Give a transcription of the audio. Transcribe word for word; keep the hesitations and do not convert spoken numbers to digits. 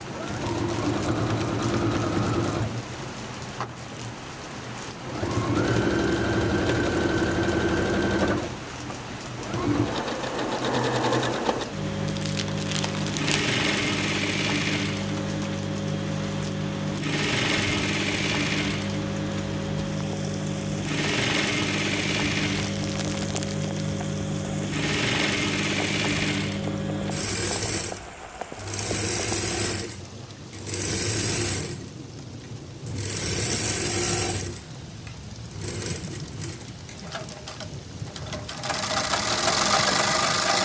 (no speech)